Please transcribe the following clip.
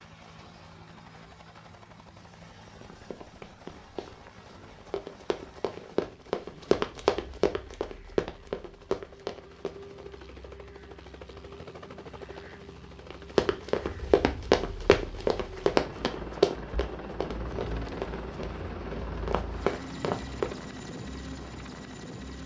(no speech)